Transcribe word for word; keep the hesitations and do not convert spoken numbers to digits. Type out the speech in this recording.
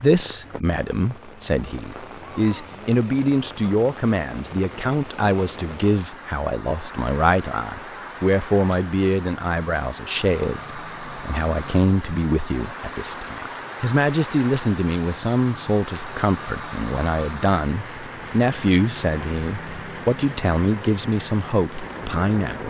"This, madam," said he, "is, in obedience to your command, the account I was to give how I lost my right eye, wherefore my beard and eyebrows are shaved, and how I came to be with you at this time." His Majesty listened to me with some sort of comfort, and when I had done, "Nephew," said he, "what you tell me gives me some hope. Pineapple.